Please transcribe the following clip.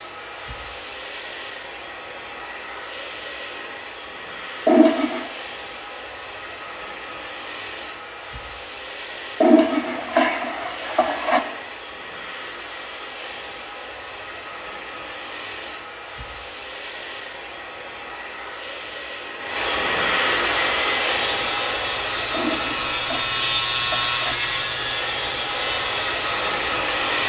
(no speech)